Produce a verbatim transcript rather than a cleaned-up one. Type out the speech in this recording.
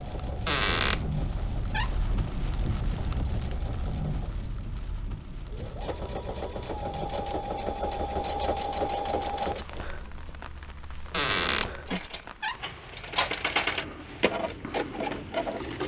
(no speech)